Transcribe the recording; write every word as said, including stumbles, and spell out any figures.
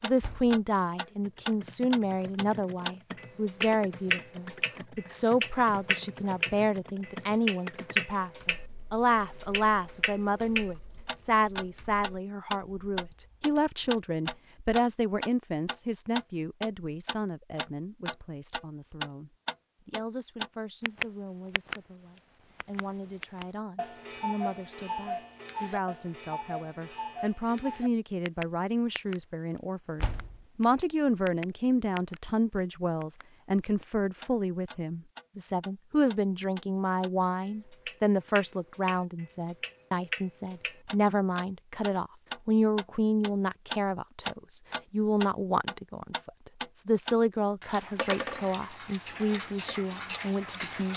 So this queen died, and the king soon married another wife, who was very beautiful, but so proud that she could not bear to think that any one could surpass her. Alas! alas! if that mother knew it, sadly, sadly her heart would rue it. He left children, but as they were infants, his nephew Edwy, son of Edmund, was placed on the throne. The eldest went first into the room where the slipper was, and wanted to try it on, and the mother stood by. He roused himself, however, and promptly communicated by riding with Shrewsbury and Orford. Montague and Vernon came down to Tunbridge Wells, and conferred fully with him. The seventh, "Who has been drinking my wine?" Then the first looked round and said, knife and said, "Never mind, cut it off. When you are queen you will not care about toes. You will not want to go on foot." So the silly girl cut her great toe off, and squeezed the shoe off, and went to the king's